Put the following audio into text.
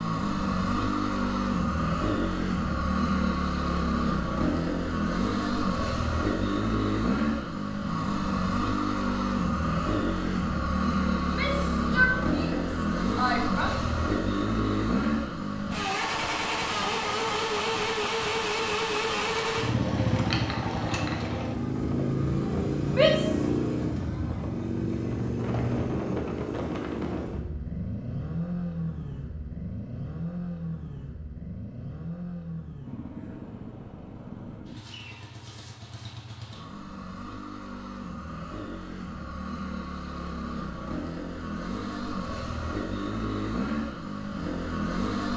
(no speech)